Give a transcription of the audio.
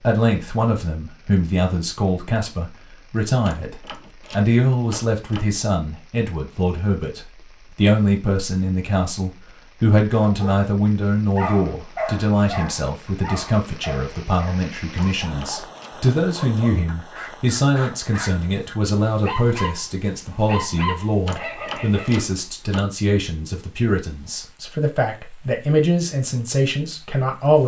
At length one of them, whom the others called Caspar, retired, and the Earl was left with his son, Edward Lord Herbert, the only person in the castle who had gone to neither window nor door to delight himself with the discomfiture of the Parliamentary Commissioners. To those who knew him, his silence concerning it was a louder protest against the policy of Laud than the fiercest denunciations of the Puritans. For the fact that images and sensations cannot always